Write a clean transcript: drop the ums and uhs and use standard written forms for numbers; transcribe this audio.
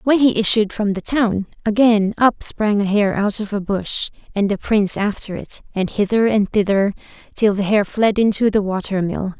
When he issued from the town, again up sprang a hare out of a bush, and the prince after it, and hither and thither, till the hare fled into the water-mill.